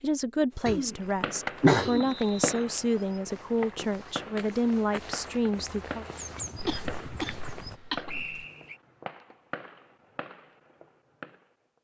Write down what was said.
It is a good place to rest, for nothing is so soothing as a cool church where the dim light streams through colors.